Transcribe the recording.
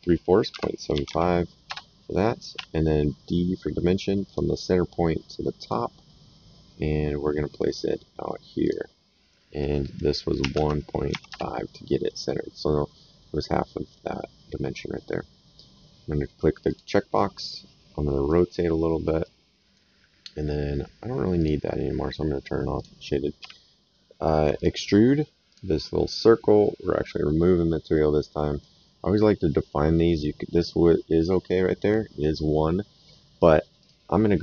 3/4, 0.75 for that, and then D for dimension from the center point to the top, and we're going to place it out here. And this was 1.5 to get it centered, so it was half of that dimension right there. I'm going to click the checkbox. I'm going to rotate a little bit, and then I don't really need that anymore, so I'm going to turn it off shaded. Extrude, this little circle, we're actually removing material this time. I always like to define these. This is okay right there, it is 1, but I'm going to